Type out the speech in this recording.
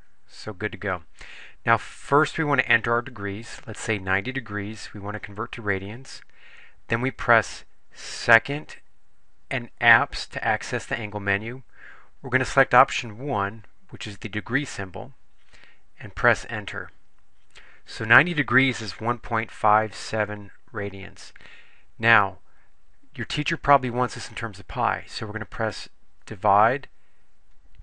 So good to go. Now first we want to enter our degrees. Let's say 90 degrees. We want to convert to radians. Then we press second and apps to access the angle menu. We're going to select option 1, which is the degree symbol, and press enter. So 90 degrees is 1.57 radians. Now your teacher probably wants this in terms of pi, so we're going to press divide